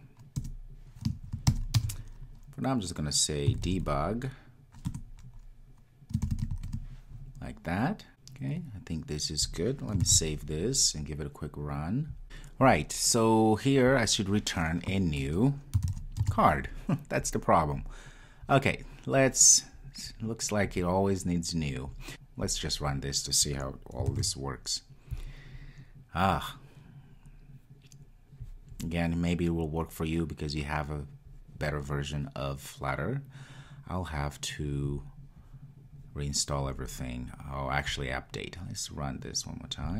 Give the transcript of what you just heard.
For now, I'm just going to say debug like that. Okay, I think this is good. Let me save this and give it a quick run. All right, so here I should return a new card. That's the problem. Okay, looks like it always needs new. Let's just run this to see how all this works. Again, maybe it will work for you because you have a better version of Flutter. I'll have to reinstall everything. Oh, actually update. Let's run this one more time.